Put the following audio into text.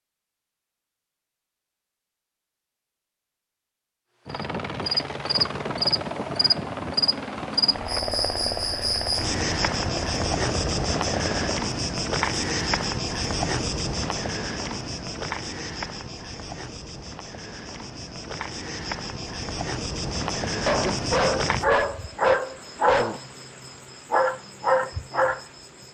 (no speech)